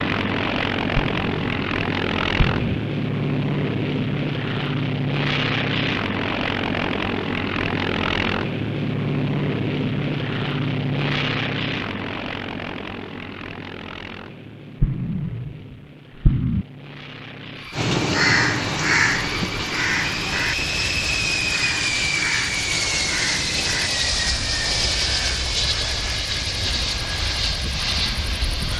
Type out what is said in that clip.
(no speech)